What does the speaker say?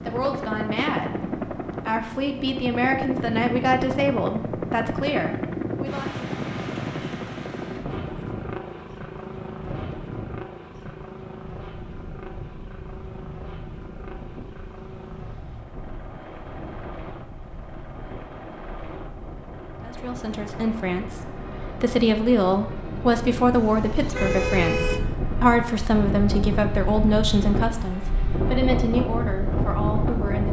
The world's gone mad. Our fleet beat the Americans the night we got disabled. That's clear. We lost. Industrial centers in France. The city of Lille was before the war the Pittsburgh of France. Hard for some of them to give up their old notions and customs, but it meant a new order for all who were in the